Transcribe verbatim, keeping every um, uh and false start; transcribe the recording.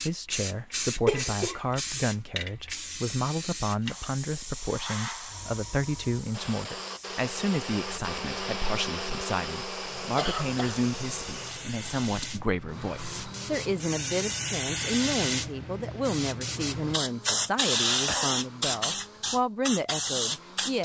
His chair, supported by a carved gun carriage, was modeled upon the ponderous proportions of a thirty-two inch mortar. As soon as the excitement had partially subsided, Barbicane resumed his speech in a somewhat graver voice. "There isn't a bit of sense in knowing people that we'll never see when we're in society," responded Belle, while Brenda echoed, "Yes,